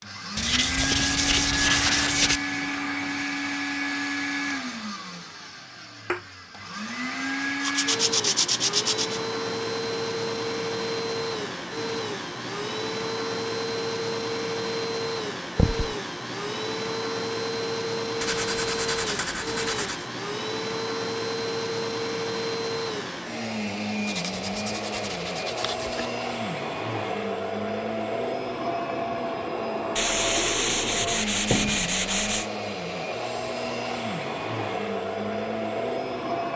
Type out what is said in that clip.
(no speech)